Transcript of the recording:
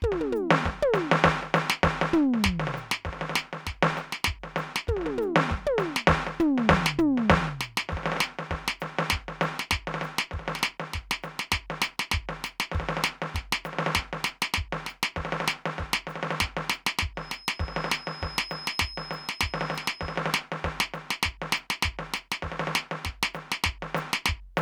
(no speech)